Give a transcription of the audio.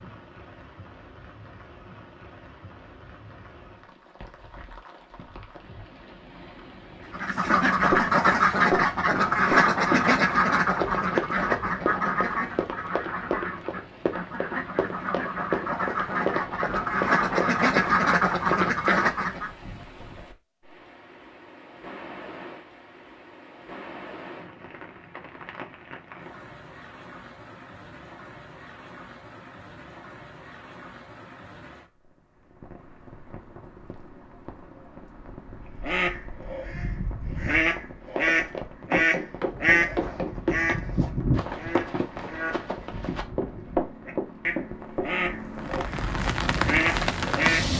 (no speech)